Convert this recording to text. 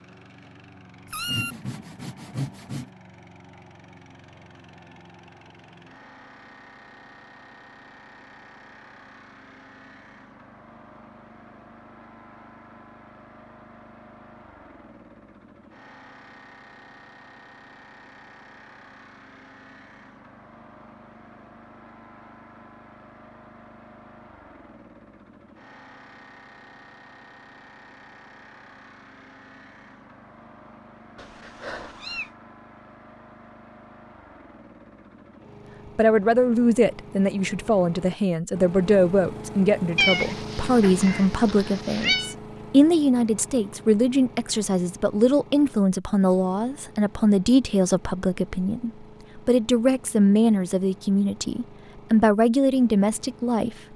But I would rather lose it than that you should fall into the hands of the Bordeaux votes and get into trouble. Parties and from public affairs. In the United States, religion exercises but little influence upon the laws and upon the details of public opinion, but it directs the manners of the community, and by regulating domestic life,